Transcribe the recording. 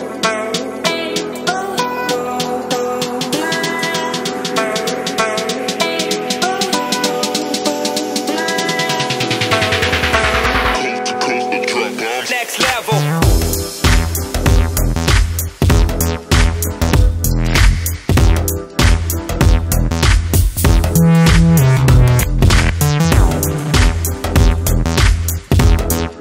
(no speech)